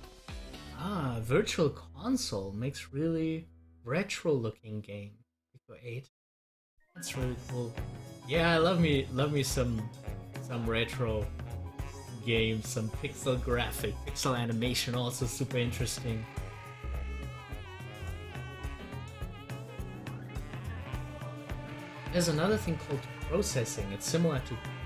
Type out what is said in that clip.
Ah, Virtual Console makes really retro-looking game. Pico 8. That's really cool. Yeah, I love me some retro games, some pixel graphic, pixel animation, also super interesting. There's another thing called processing. It's similar to